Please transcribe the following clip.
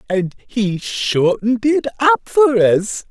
and he shortened it up for us.